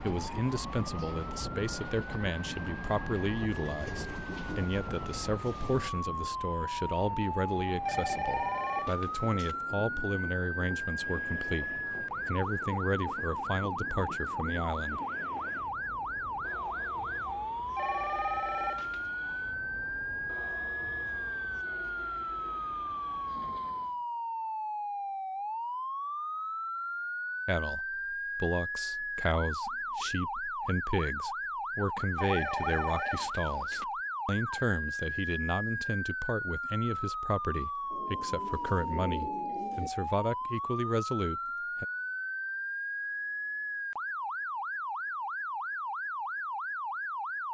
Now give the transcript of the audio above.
It was indispensable that the space at their command should be properly utilized, and yet that the several portions of the store should all be readily accessible. By the 20th, all preliminary arrangements were complete, and everything ready for a final departure from the island. Cattle, bullocks, cows, sheep, and pigs were conveyed to their rocky stalls. Plain terms that he did not intend to part with any of his property, except for current money, and Servadac, equally resolute,